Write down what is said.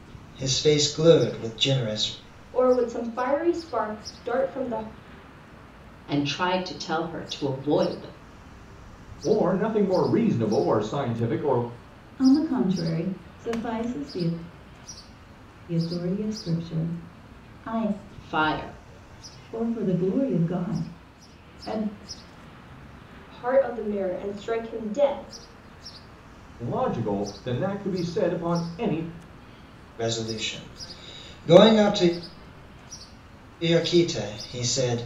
His face glowed with generous. Or when some fiery sparks dart from the... and tried to tell her to avoid. Or nothing more reasonable or scientific or... On the contrary, suffices the authority of Scripture. I... fire. Or for the glory of God. And... part of the mirror and strike him dead. Logical, then that could be said upon any... resolution. Going up to Iokita, he said,